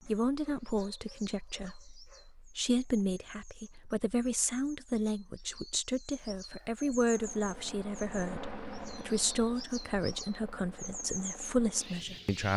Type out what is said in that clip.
Yvonne did not pause to conjecture. She had been made happy by the very sound of the language which stood to her for every word of love she had ever heard. It restored her courage and her confidence in their fullest measure.